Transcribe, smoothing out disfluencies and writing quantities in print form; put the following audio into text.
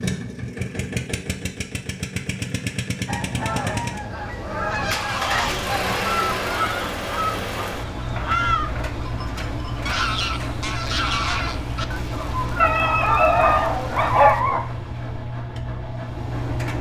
(no speech)